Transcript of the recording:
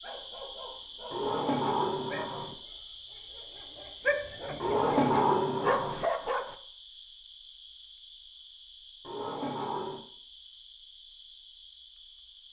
(no speech)